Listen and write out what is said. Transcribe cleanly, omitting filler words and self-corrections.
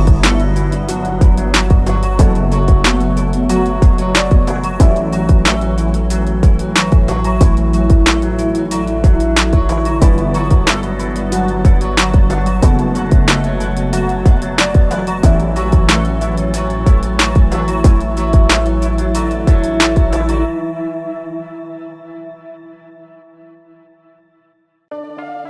(no speech)